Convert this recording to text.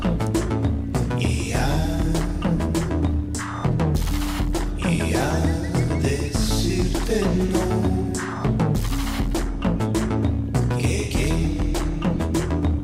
(no speech)